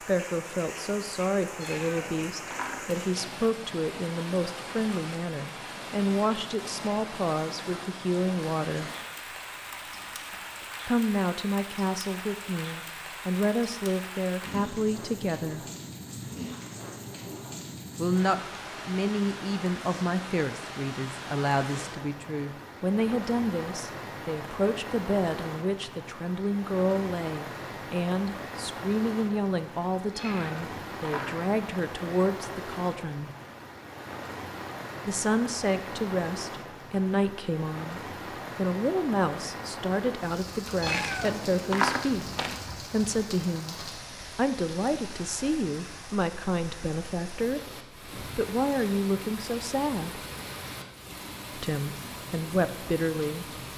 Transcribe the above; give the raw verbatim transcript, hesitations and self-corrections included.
Scarecrow felt so sorry for the little beast that he spoke to it in the most friendly manner, and washed its small paws with the healing water. "Come now to my castle with me, and let us live there happily together." Will not many even of my fairest readers allow this to be true? When they had done this, they approached the bed on which the trembling girl lay, and, screaming and yelling all the time, they dragged her towards the cauldron. The sun sank to rest, and night came on, when a little mouse started out of the grass at Ferko's feet, and said to him, "I'm delighted to see you, my kind benefactor, but why are you looking so sad?" Tim and wept bitterly,